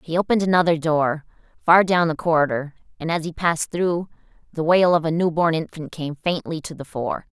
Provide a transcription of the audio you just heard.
He opened another door, far down the corridor, and as he passed through, the wail of a newborn infant came faintly to the fore.